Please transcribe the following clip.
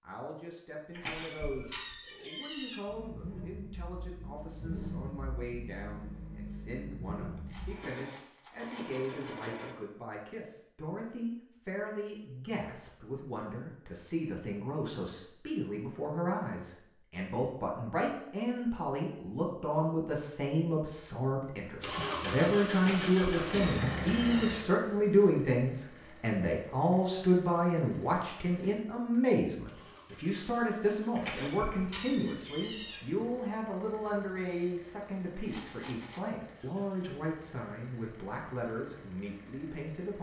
I'll just step into one of those, what do you call them, intelligent offices on my way down and send one up, he finished as he gave his wife a goodbye kiss. Dorothy fairly gasped with wonder to see the thing grow so speedily before her eyes, and both Button-Bright and Polly looked on with the same absorbed interest. Whatever Johnny Jewett was saying, he was certainly doing things, and they all stood by and watched him in amazement. If you start at this moment and work continuously, you'll have a little under a second apiece for each plank. Large white sign with black letters neatly painted upon